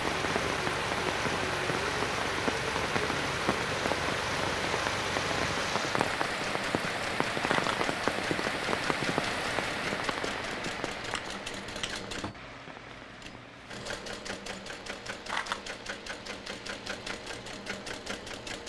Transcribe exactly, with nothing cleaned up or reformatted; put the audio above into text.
(no speech)